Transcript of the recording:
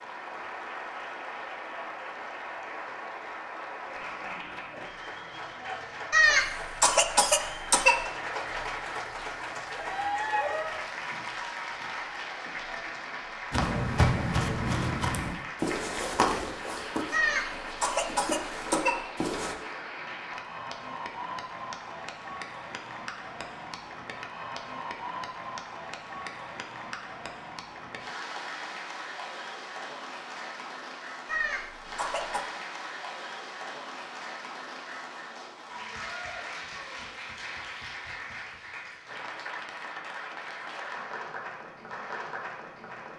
(no speech)